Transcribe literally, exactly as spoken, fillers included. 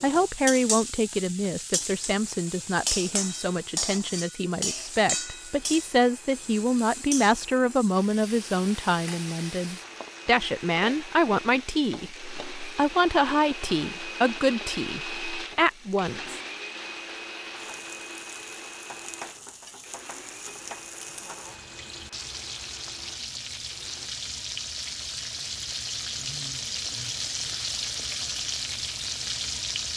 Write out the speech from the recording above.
I hope Harry won't take it amiss if Sir Samson does not pay him so much attention as he might expect, but he says that he will not be master of a moment of his own time in London. Dash it, man, I want my tea. I want a high tea, a good tea, at once.